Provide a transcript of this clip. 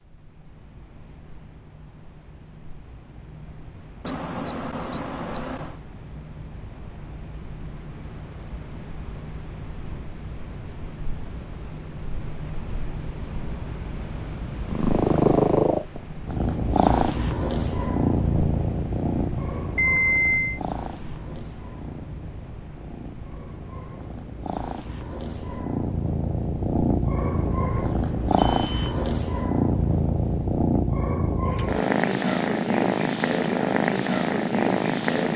(no speech)